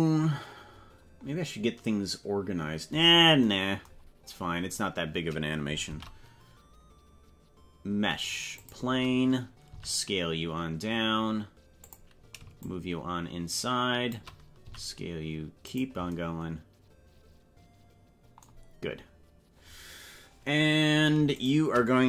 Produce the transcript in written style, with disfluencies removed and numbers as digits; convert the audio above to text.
Maybe I should get things organized. Nah. It's fine. It's not that big of an animation. Mesh. Plane. Scale you on down. Move you on inside. Scale you. Keep on going. Good. And you are going